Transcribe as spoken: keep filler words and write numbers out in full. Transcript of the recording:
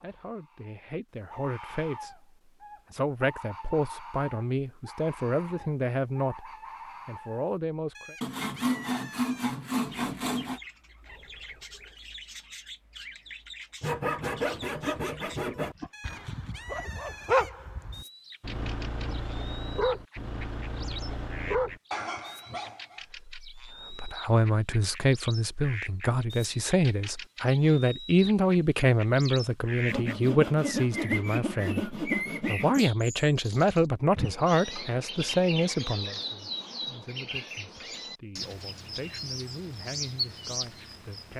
I'd horribly hate their horrid fates, and so wreak their poor spite on me, who stand for everything they have not, and for all their most cra- But how am I to escape from this building, guarded as you say it is? I knew that even though he became a member of the community, he would not cease to be my friend. A warrior may change his metal, but not his heart, as the saying is upon them. In the distance, the almost stationary moon hanging in the sky, the